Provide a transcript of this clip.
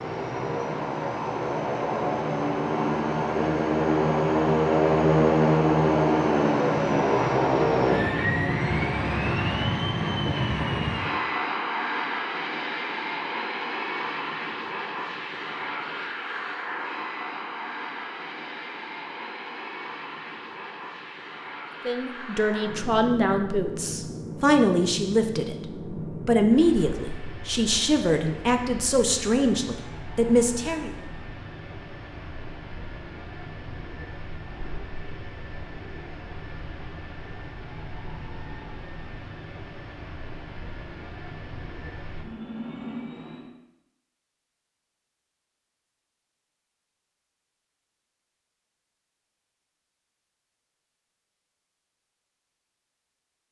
Thin, dirty, trodden-down boots. Finally, she lifted it. But immediately, she shivered and acted so strangely that Miss Terry...